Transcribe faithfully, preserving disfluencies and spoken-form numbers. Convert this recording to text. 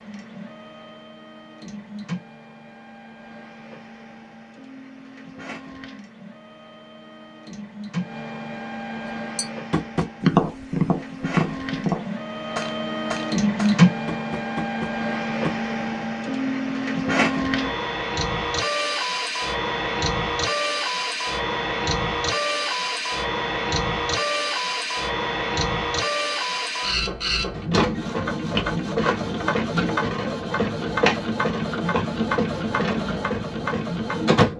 (no speech)